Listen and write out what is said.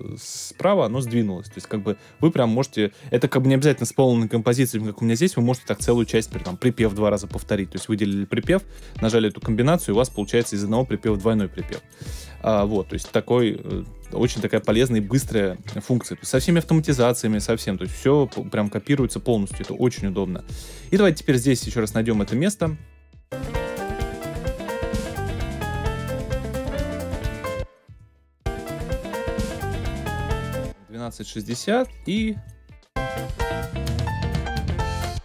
справа, оно сдвинулось. То есть, как бы, вы прям можете... Это как бы не обязательно с полной композицией, как у меня здесь, вы можете так целую часть, там, припев 2 раза повторить. То есть, выделили припев, нажали эту комбинацию, и у вас получается из одного припева двойной припев. Вот, то есть, очень такая полезная и быстрая функция. Со всеми автоматизациями, совсем. То есть, все прям копируется полностью. Это очень удобно. И давайте теперь здесь еще раз найдем это место. .60 и